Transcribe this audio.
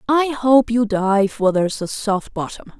I hope you dive where there's a soft bottom.